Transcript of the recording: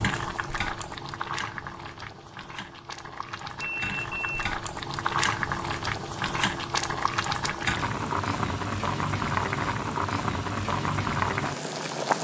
(no speech)